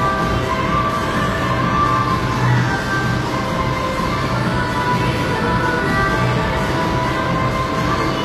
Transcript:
(no speech)